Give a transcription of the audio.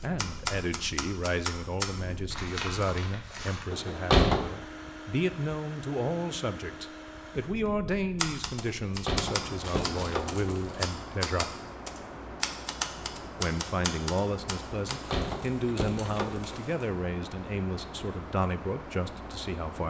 "And," added she, rising with all the majesty of the Czarina, Empress of half the world, "be it known to all subjects that we ordain these conditions, for such is our royal will and pleasure." When, finding lawlessness pleasant, Hindus and Mohammedans together raised an aimless sort of Donnybrook, just to see how far